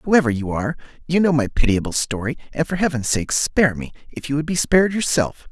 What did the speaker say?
Whoever you are, you know my pitiable story, and for heaven's sake spare me, if you would be spared yourself.